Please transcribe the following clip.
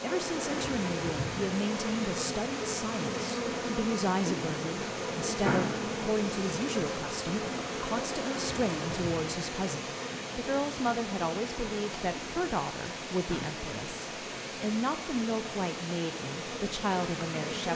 Ever since entering the room, he had maintained a studied silence, keeping his eyes averted, instead of, according to his usual custom, constantly straining towards his cousin. The girl's mother had always believed that her daughter would be empress, and not the milk-white maiden, the child of a mere shepherd.